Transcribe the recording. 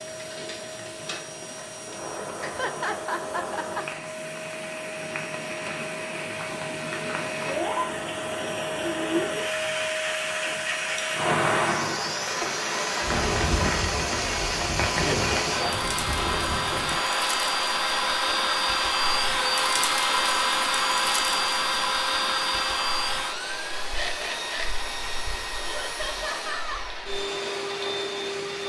(no speech)